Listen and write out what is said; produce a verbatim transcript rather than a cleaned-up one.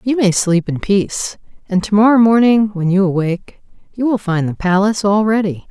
You may sleep in peace, and tomorrow morning, when you awake, you will find the palace all ready.